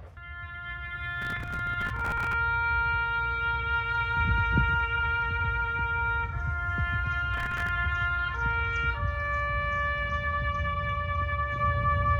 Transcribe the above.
(no speech)